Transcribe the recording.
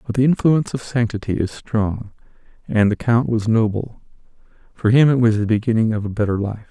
But the influence of sanctity is strong, and the Count was noble. For him it was the beginning of a better life.